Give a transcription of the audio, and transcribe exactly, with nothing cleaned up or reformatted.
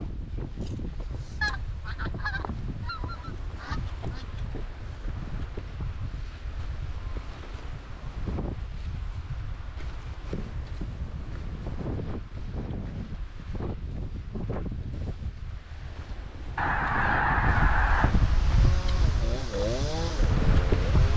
(no speech)